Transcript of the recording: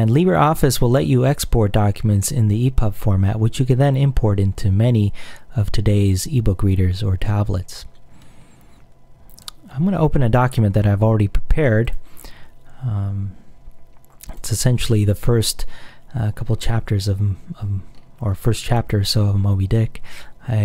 And LibreOffice will let you export documents in the EPUB format, which you can then import into many of today's ebook readers or tablets. I'm going to open a document that I've already prepared. It's essentially the first couple chapters or first chapter or so of Moby Dick.